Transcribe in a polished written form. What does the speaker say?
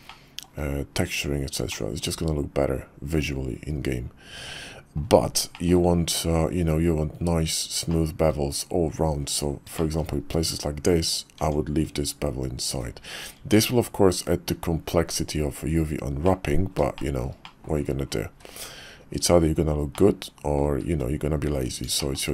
texturing, etc. It's just going to look better visually in game. But you want, you want nice smooth bevels all around. So, for example, in places like this, I would leave this bevel inside. This will, of course, add the complexity of UV unwrapping, but, what are you going to do? It's either you're going to look good or, you're going to be lazy. So it's